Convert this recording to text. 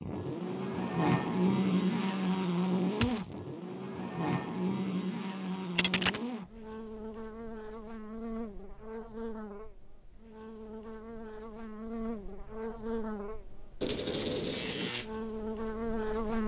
(no speech)